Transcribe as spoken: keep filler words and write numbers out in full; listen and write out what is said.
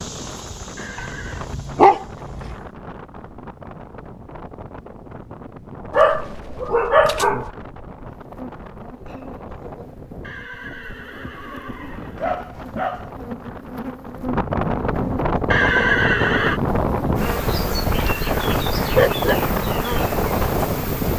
(no speech)